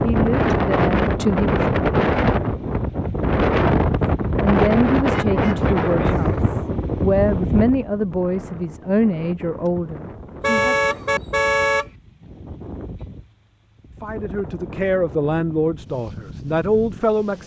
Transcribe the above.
He lived there till he was 50, and then he was taken to the workhouse, where, with many other boys of his own age or older, he had confided her to the care of the landlord's daughters. That old fellow